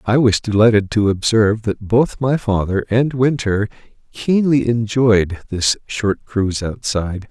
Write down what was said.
I was delighted to observe that both my father and Winter keenly enjoyed this short cruise outside.